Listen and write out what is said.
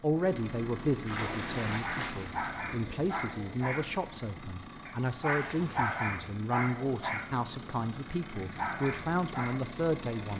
Already they were busy with returning people. In places even there were shops open, and I saw a drinking fountain running water. House of kindly people who had found me on the third day